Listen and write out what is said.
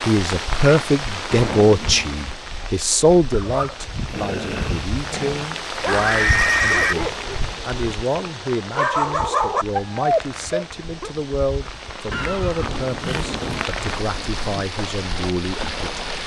He is a perfect debauchee. His sole delight lies in eating, wine, and drink, and is one who imagines that the Almighty sent him into the world for no other purpose but to gratify his unruly appetite.